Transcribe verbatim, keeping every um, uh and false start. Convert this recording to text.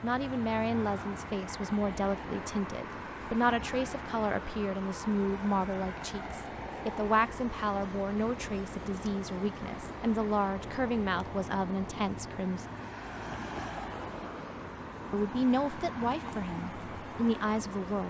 Not even Marian Lesley's face was more delicately tinted, but not a trace of color appeared on the smooth, marble-like cheeks. Yet the waxen pallor bore no trace of disease or weakness, and the large, curving mouth was of an intense crimson. Would be no fit wife for him in the eyes of the world.